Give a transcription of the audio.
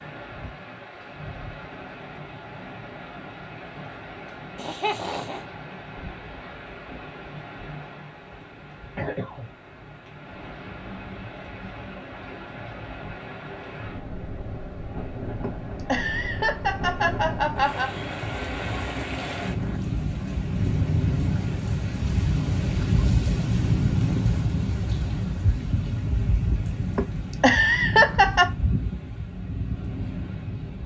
(no speech)